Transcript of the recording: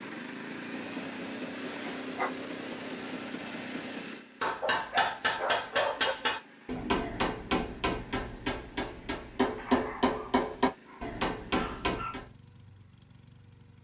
(no speech)